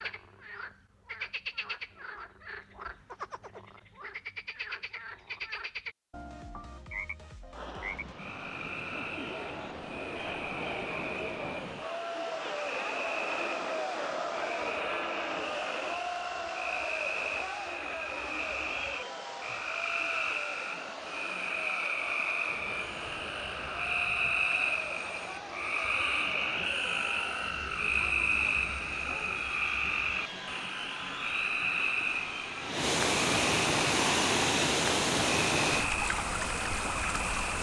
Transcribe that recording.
(no speech)